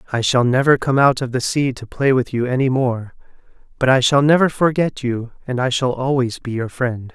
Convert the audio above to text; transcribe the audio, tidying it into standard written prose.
I shall never come out of the sea to play with you any more, but I shall never forget you, and I shall always be your friend."